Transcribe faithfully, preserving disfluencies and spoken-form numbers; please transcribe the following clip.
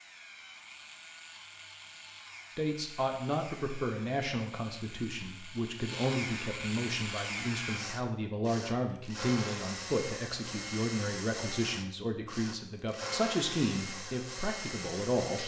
States ought not to prefer a national constitution, which could only be kept in motion by the instrumentality of a large army continually on foot to execute the ordinary requisitions or decrees of the government. Such a scheme, if practicable at all,